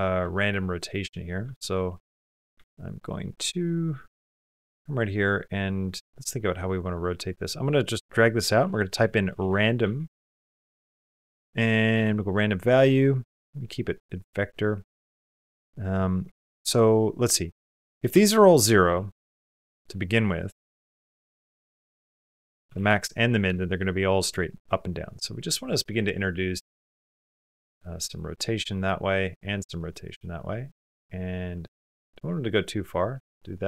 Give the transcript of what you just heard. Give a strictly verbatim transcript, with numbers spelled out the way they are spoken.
uh, random rotation here. So I'm going to come right here and let's think about how we want to rotate this. I'm going to just drag this out. We're going to type in random and we'll go random value. We keep it at vector. Um, so let's see. If these are all zero to begin with, the max and the min, then they're going to be all straight up and down. So we just want to begin to introduce uh, some rotation that way and some rotation that way. And don't want them to go too far. Do that.